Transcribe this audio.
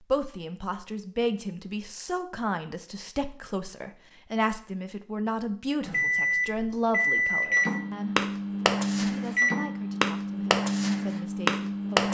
Both the impostors begged him to be so kind as to step closer, and asked him if it were not a beautiful texture and lovely colors. "He doesn't like her to talk to him," said Miss Daisy.